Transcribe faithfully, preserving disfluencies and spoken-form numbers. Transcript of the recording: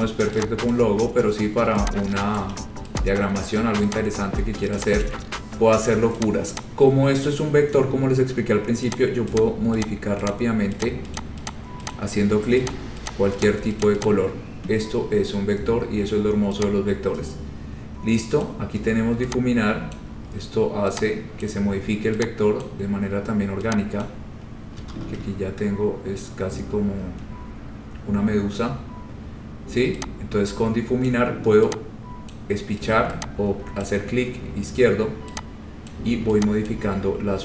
No es perfecto para un logo, pero sí para una diagramación, algo interesante que quiera hacer, puedo hacer locuras. Como esto es un vector, como les expliqué al principio, yo puedo modificar rápidamente haciendo clic cualquier tipo de color. Esto es un vector y eso es lo hermoso de los vectores. Listo, aquí tenemos difuminar. Esto hace que se modifique el vector de manera también orgánica. Que aquí ya tengo, es casi como una medusa, ¿sí? Entonces con difuminar puedo espichar o hacer clic izquierdo y voy modificando las